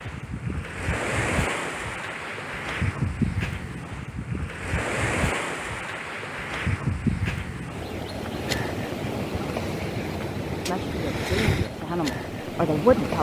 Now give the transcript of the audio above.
Are they wouldn't tell